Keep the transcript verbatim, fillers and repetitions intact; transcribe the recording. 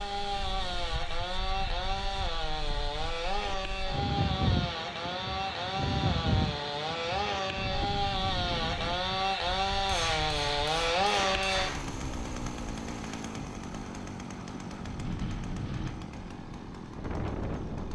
(no speech)